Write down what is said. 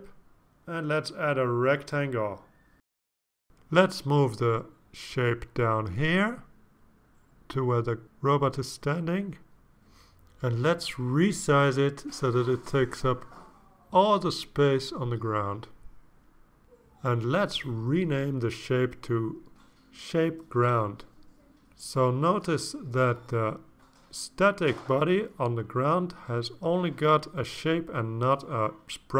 and let's add a rectangle. Let's move the shape down here to where the robot is standing, and let's resize it so that it takes up all the space on the ground. And let's rename the shape to shape ground. So notice that the static body on the ground has only got a shape and not a sprite.